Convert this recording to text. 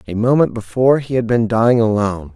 A moment before, he had been dying alone.